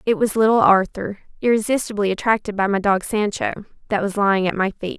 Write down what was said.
It was little Arthur, irresistibly attracted by my dog Sancho, that was lying at my feet.